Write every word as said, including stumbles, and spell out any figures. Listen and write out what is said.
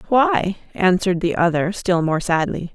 "Why?" answered the other, still more sadly.